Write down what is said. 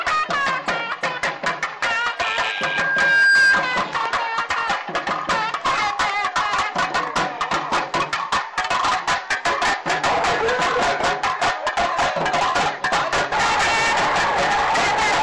(no speech)